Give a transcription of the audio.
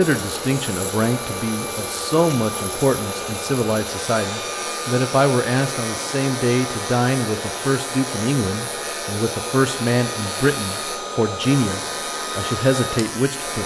consider distinction of rank to be of so much importance in civilized society that if I were asked on the same day to dine with the first Duke in England and with the first man in Britain for genius, I should hesitate which to